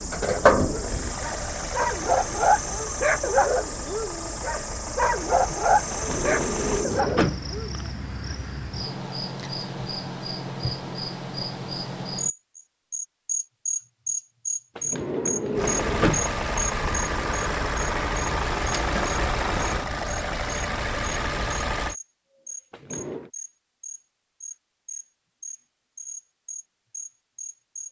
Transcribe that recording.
(no speech)